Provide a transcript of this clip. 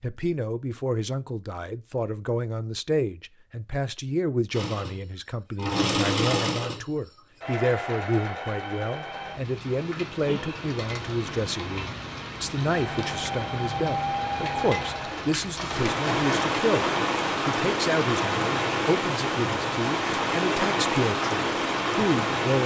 Peppino, before his uncle died, thought of going on the stage, and passed a year with Giovanni in his company in Campagna and on tour. He therefore knew him quite well, and at the end of the play took me round to his dressing room. It's the knife which is stuck in his belt. Of course, this is the prisoner he is to kill. He takes out his knife, opens it with his teeth, and attacks Pietro, who, though